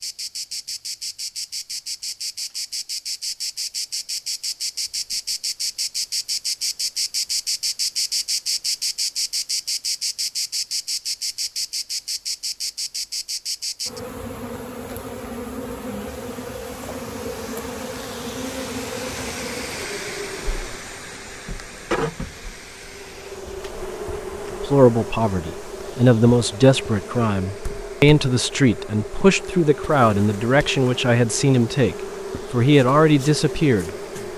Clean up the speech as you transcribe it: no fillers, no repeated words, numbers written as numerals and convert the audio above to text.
Deplorable poverty, and of the most desperate crime, into the street and pushed through the crowd in the direction which I had seen him take, for he had already disappeared,